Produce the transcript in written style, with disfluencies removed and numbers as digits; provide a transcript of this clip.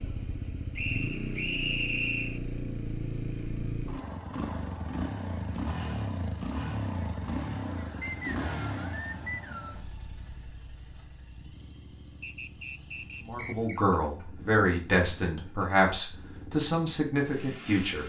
Remarkable girl, very destined, perhaps, to some significant future.